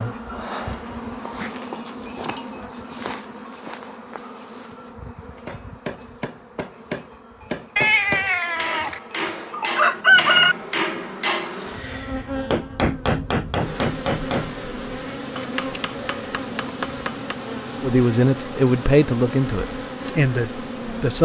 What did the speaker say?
He was in it. It would pay to look into it. And the